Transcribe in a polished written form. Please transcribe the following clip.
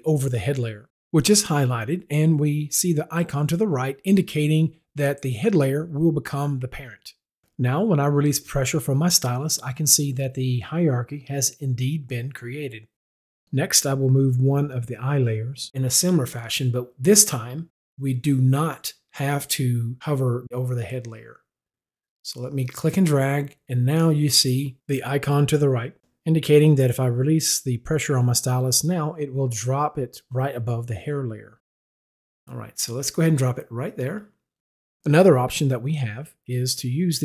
over the head layer, which is highlighted, and we see the icon to the right indicating that the head layer will become the parent. Now, when I release pressure from my stylus, I can see that the hierarchy has indeed been created. Next, I will move one of the eye layers in a similar fashion, but this time we do not have to hover over the head layer. So let me click and drag, and now you see the icon to the right, indicating that if I release the pressure on my stylus, now it will drop it right above the hair layer. All right, so let's go ahead and drop it right there. Another option that we have is to use